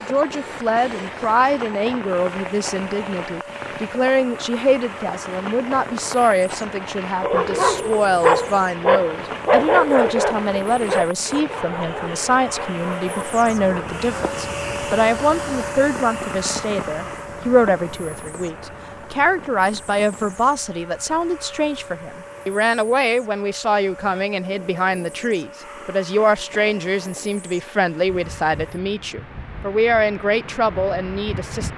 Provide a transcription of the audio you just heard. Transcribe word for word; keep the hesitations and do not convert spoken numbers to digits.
Georgia fled in pride and anger over this indignity, declaring that she hated Castle and would not be sorry if something should happen to spoil his fine nose. I do not know just how many letters I received from him from the science community before I noted the difference, but I have one from the third month of his stay there. He wrote every two or three weeks, characterized by a verbosity that sounded strange for him. "We ran away when we saw you coming and hid behind the trees, but as you are strangers and seem to be friendly, we decided to meet you. For we are in great trouble and need assistance.